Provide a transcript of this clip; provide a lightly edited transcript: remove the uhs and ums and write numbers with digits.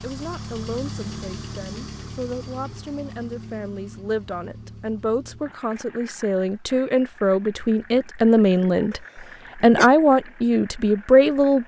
It was not a lonesome place then, for the lobstermen and their families lived on it, and boats were constantly sailing to and fro between it and the mainland. And I want you to be a brave little